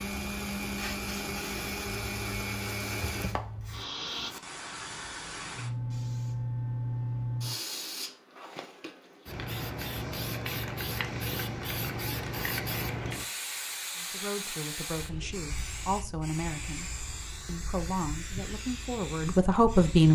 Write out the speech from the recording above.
Roadster with a broken shoe, also an American, prolonged, yet looking forward with a hope of being